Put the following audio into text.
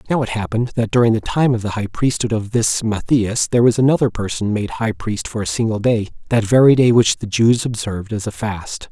Now it happened that during the time of the high priesthood of this Matthias, there was another person made high priest for a single day, that very day which the Jews observed as a fast.